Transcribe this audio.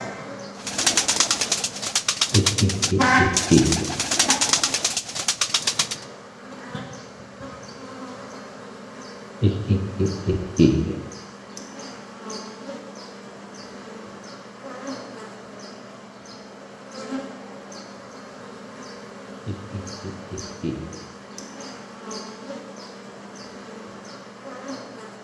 (no speech)